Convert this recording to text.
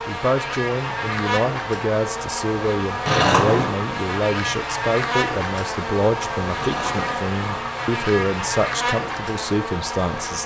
We both join in united regards to Sir William, and believe me, your ladyship's faithful and most obliged and affectionate friend, leave her in such comfortable circumstances